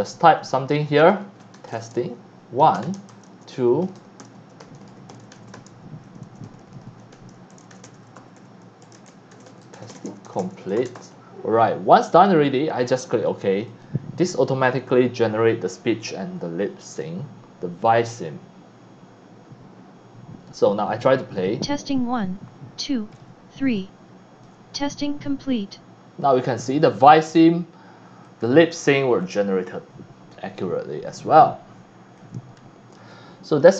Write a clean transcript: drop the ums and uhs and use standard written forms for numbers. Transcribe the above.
Let's type something here. Testing 1, 2. Testing complete. Alright, once done already, I just click OK. This automatically generates the speech and the lip sync, the voice sim. So now I try to play. Testing 1, 2, 3. Testing complete. Now you can see the voice sim, the lip sync were generated accurately as well. So that's